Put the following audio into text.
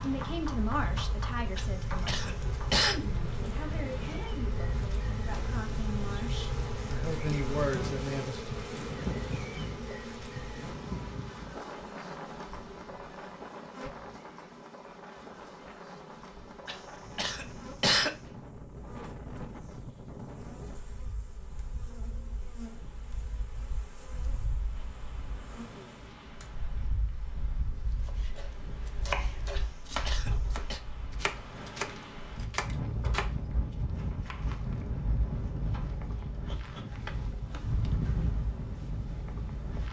When they came to the marsh, the tiger said to the monkey, "Monkey, how very pale you look when you think about crossing the marsh." Those many words that may have us.